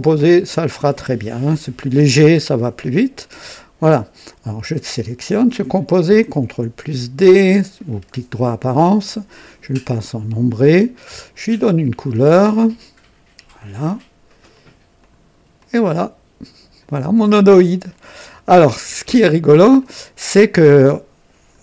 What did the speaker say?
Posé, ça le fera très bien, c'est plus léger, ça va plus vite. Voilà, alors je sélectionne ce composé, CTRL+D, ou clic droit apparence, je le passe en ombré, je lui donne une couleur, voilà, et voilà, voilà mon odoïde. Alors ce qui est rigolo, c'est que